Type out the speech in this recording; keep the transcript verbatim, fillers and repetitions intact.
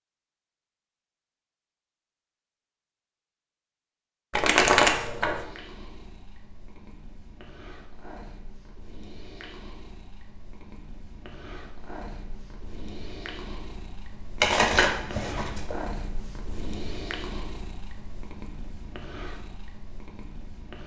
(no speech)